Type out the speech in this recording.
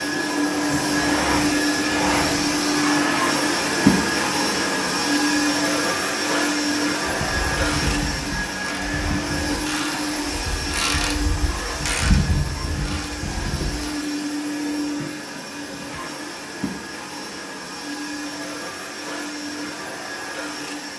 (no speech)